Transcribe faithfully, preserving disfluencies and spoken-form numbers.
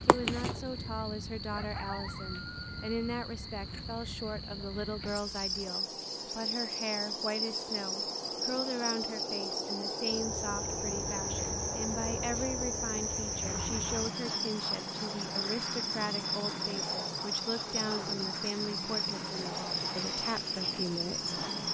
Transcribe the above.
She was not so tall as her daughter Allison, and in that respect fell short of the little girl's ideal. But her hair, white as snow, curled around her face in the same soft, pretty fashion, and by every refined feature she showed her kinship to the aristocratic old faces which looked down from the family portraits in the hall. They were tapped for a few minutes.